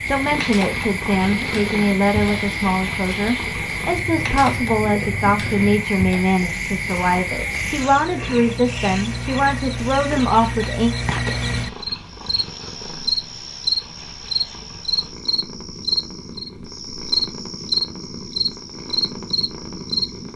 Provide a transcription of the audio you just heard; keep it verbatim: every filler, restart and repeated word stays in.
Don't mention it, said Sam, taking a letter with a smaller closure. It's as possible as exhausted nature may manage to survive it. She wanted to resist them. She wanted to throw them off with ink.